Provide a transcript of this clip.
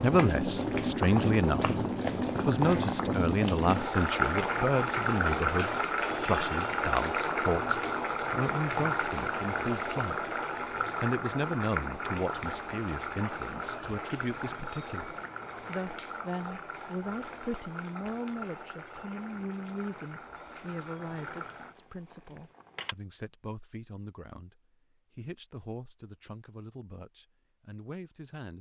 Nevertheless, strangely enough, it was noticed early in the last century that birds of the neighborhood, thrushes, doves, hawks, were engulfed in full flight, and it was never known to what mysterious influence to attribute this particular. Thus, then, without quitting the moral knowledge of common human reason, we have arrived at its principle. Having set both feet on the ground, he hitched the horse to the trunk of a little birch and waved his hand